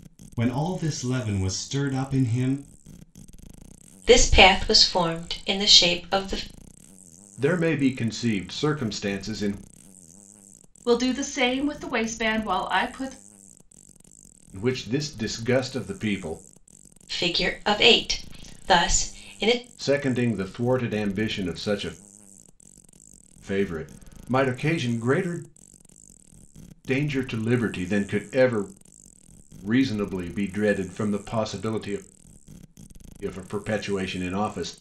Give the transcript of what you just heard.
when all this leaven was stirred up in him, this path was formed in the shape of the... There may be conceived circumstances in... We'll do the same with the waistband while I put... in which this disgust of the people... Figure of 8. Thus, in it... Seconding the thwarted ambition of such a favorite might occasion greater danger to liberty than could ever reasonably be dreaded from the possibility of a perpetuation in office.